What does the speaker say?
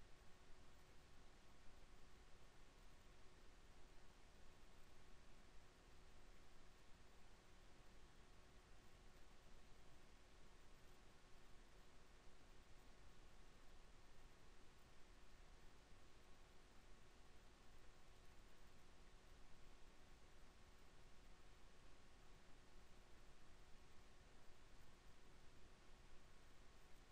(no speech)